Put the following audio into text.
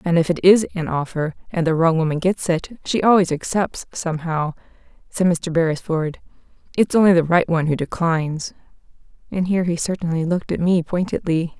And if it is an offer and the wrong woman gets it, she always accepts somehow, said Mr. Beresford. It's only the right one who declines. And here he certainly looked at me pointedly.